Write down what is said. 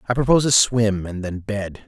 I propose a swim and then bed.